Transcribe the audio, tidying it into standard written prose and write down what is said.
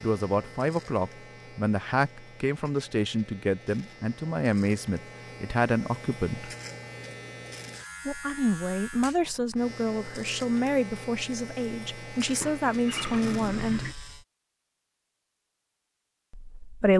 It was about 5 o'clock when the hack came from the station to get them, and to my amazement, it had an occupant. Well, anyway, Mother says no girl of hers shall marry before she's of age, and she says that means 21, and... But I